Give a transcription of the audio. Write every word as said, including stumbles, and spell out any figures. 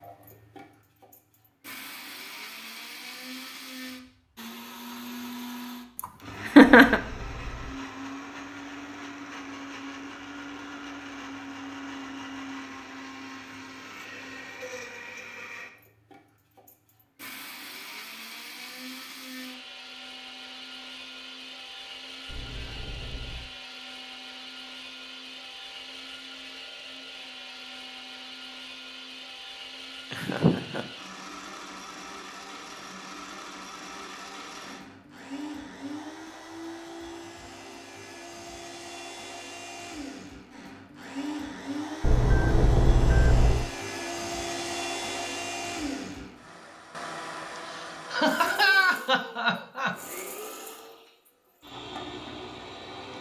(no speech)